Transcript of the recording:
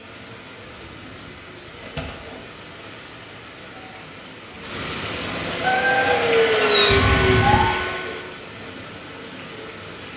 (no speech)